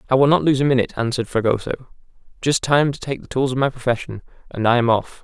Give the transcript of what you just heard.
"I will not lose a minute," answered Fragoso. "Just time to take the tools of my profession, and I am off."